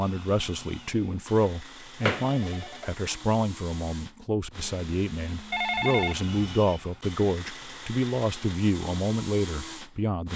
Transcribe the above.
wandered restlessly to and fro and finally, after sprawling for a moment close beside the ape-man, rose and moved off up the gorge to be lost to view a moment later beyond the